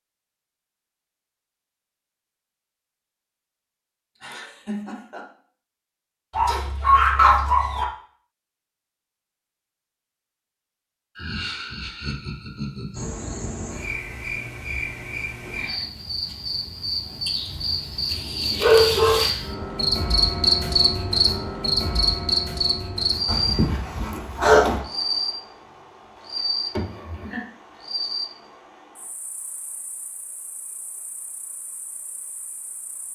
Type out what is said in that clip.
(no speech)